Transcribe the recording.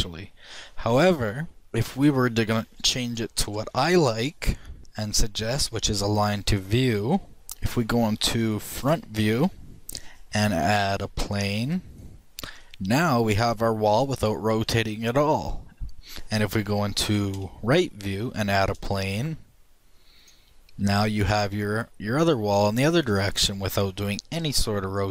actually. However, if we were to change it to what I like and suggest, which is align to view, if we go into front view and add a plane, now we have our wall without rotating at all. And if we go into right view and add a plane, now you have your other wall in the other direction without doing any sort of rotation.